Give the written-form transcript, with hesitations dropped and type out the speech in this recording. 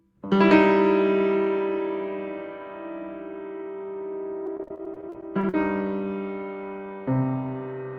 (no speech)